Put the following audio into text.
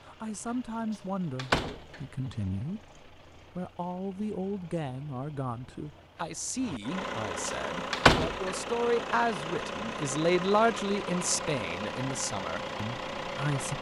I sometimes wonder," he continued, "where all the old gang are gone to." "I see," I said, "that your story as written is laid largely in Spain in the summer." "I suppose